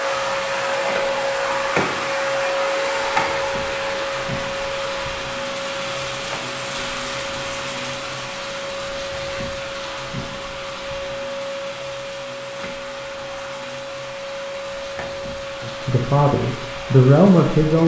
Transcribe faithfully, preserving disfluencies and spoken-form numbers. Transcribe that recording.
To the Father, the realm of his own